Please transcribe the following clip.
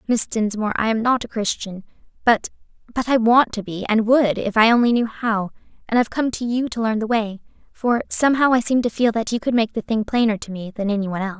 Miss Dinsmore, I am not a Christian, but I want to be, and would if I only knew how, and I've come to you to learn the way, for somehow I seem to feel that you could make the thing plainer to me than anyone else.